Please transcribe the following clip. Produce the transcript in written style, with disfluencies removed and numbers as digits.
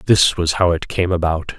This was how it came about.